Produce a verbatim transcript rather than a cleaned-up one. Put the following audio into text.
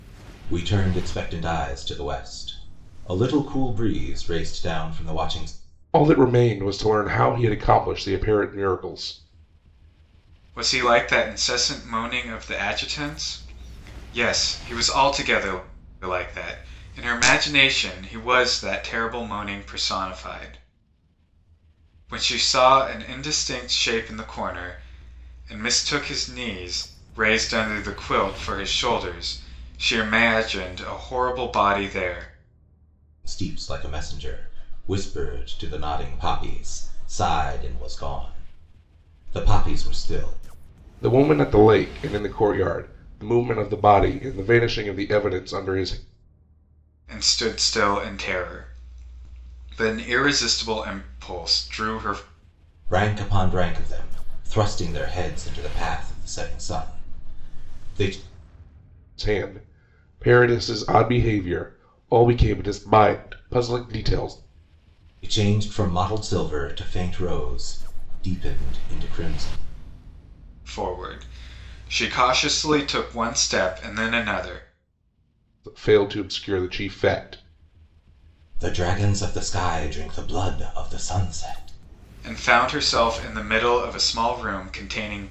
We turned expectant eyes to the west. A little cool breeze raced down from the watching. All that remained was to learn how he had accomplished the apparent miracles. Was he like that incessant moaning of the adjutants? Yes, he was altogether like that. In her imagination, he was that terrible moaning personified. When she saw an indistinct shape in the corner, and mistook his knees, raised under the quilt, for his shoulders, she imagined a horrible body there. Steeps like a messenger, whispered to the nodding poppies, sighed and was gone. The poppies were still. The woman at the lake and in the courtyard, the movement of the body and the vanishing of the evidence under his and stood still in terror. But an irresistible impulse drew her. Rank upon rank of them, thrusting their heads into the path of the setting sun. They his hand, Paradis's odd behavior, all became in his mind, puzzling details. It changed from mottled silver to faint rose, deepened into crimson. Forward. She cautiously took one step and then another. But failed to obscure the chief fact. The dragons of the sky drink the blood of the sunset. And found herself in the middle of a small room containing